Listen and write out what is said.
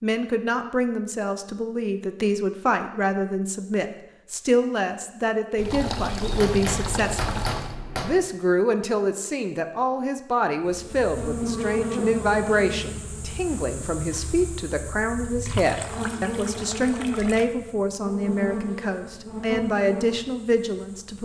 Men could not bring themselves to believe that these would fight rather than submit, still less that if they did fight it would be successful. This grew until it seemed that all his body was filled with a strange new vibration, tingling from his feet to the crown of his head. That was to strengthen the naval force on the American coast, and by additional vigilance to